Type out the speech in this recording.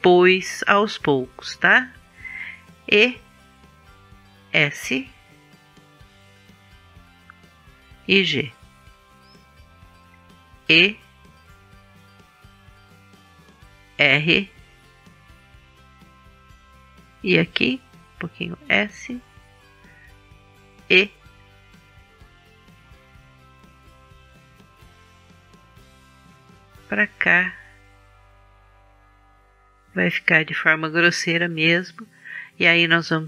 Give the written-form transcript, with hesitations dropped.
pois aos poucos, tá? E, S e G. E, R e aqui um pouquinho S e para cá vai ficar de forma grosseira mesmo, e aí nós vamos